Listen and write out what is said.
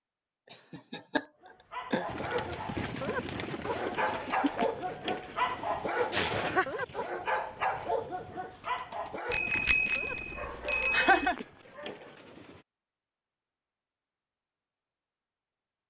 (no speech)